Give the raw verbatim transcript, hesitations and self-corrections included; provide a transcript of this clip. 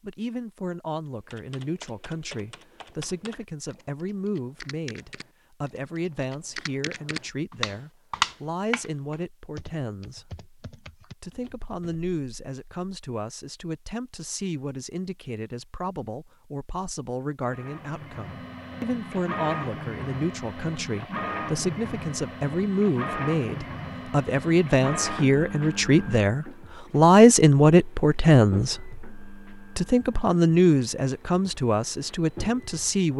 But even for an onlooker in a neutral country, the significance of every move made, of every advance here and retreat there, lies in what it portends. To think upon the news as it comes to us is to attempt to see what is indicated as probable or possible regarding an outcome. Even for an onlooker in a neutral country, the significance of every move made, of every advance here and retreat there, lies in what it portends. To think upon the news as it comes to us is to attempt to see what